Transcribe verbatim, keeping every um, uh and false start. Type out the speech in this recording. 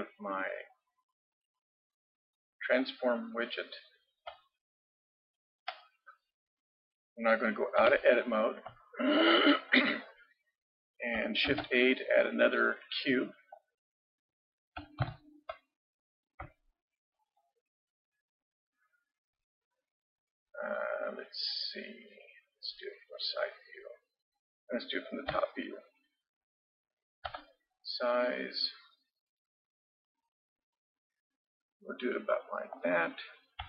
my transform widget. I'm now going to go out of edit mode and shift A to add another cube. Uh, let's see, let's do it from a side view. Let's do it from the top view. Size, we'll do it about like that.